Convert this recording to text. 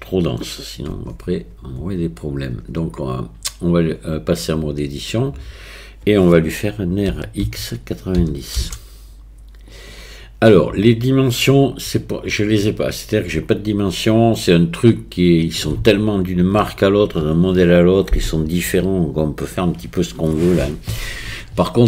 trop dense, sinon après on aurait des problèmes. Donc on va passer en mode édition et on va lui faire un RX90. Alors les dimensions, je les ai pas, c'est-à-dire que j'ai pas de dimensions, c'est un truc ils sont tellement d'une marque à l'autre, d'un modèle à l'autre, ils sont différents, on peut faire un petit peu ce qu'on veut là. Par contre,